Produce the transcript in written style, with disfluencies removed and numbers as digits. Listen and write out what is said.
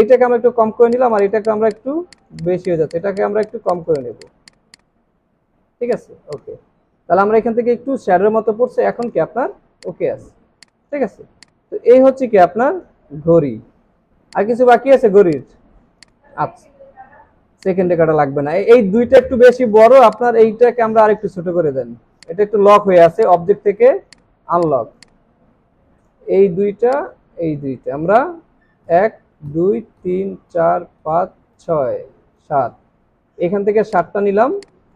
এটাকে আমরা একটু কম করে নিলাম আর এটাকে আমরা একটু বেশি হয়ে যাচ্ছে, এটাকে আমরা একটু কম করে নেব। ঠিক আছে, ওকে। তাহলে আমরা এখান থেকে একটু শ্যাডোর মতো পড়ছে, এখন কি আপনার ওকে আছে। ঠিক আছে, তো এই হচ্ছে কি আপনার ঘড়ি। আর কিছু বাকি আছে ঘড়ির? আচ্ছা, সেকেন্ডে কাটা লাগবে না। এই দুইটা একটু বেশি বড়, আপনার এইটাকে আমরা আরেকটু ছোট করে দেন। এটা একটু লক হয়ে আছে, অবজেক্ট থেকে আনলক। এই দুইটা আমরা 1 2 3 4 5 6 7 এখান থেকে 7টা নিলাম,